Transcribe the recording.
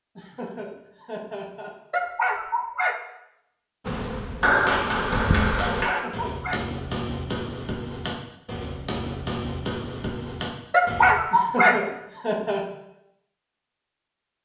(no speech)